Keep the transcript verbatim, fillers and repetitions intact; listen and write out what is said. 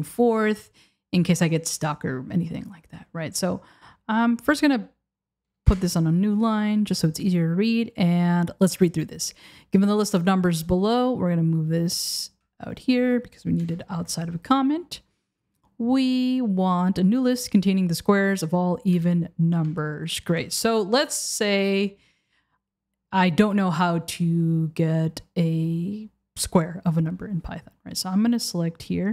and forth in case I get stuck or anything like that, right? So I'm first going to put this on a new line just so it's easier to read, and let's read through this. Given the list of numbers below, we're going to move this out here because we need it outside of a comment. We want a new list containing the squares of all even numbers. Great. So let's say I don't know how to get a square of a number in Python, right? So I'm going to select here